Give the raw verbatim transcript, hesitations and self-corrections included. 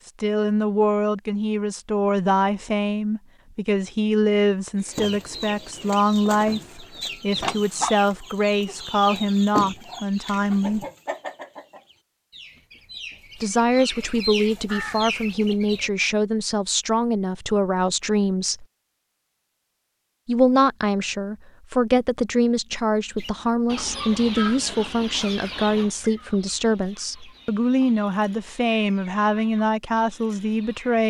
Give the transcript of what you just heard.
Still in the world can he restore thy fame, because he lives and still expects long life, if to itself grace call him not untimely. Desires which we believe to be far from human nature show themselves strong enough to arouse dreams. You will not, I am sure, forget that the dream is charged with the harmless, indeed the useful function of guarding sleep from disturbance. Ugolino had the fame of having in thy castles thee betrayed.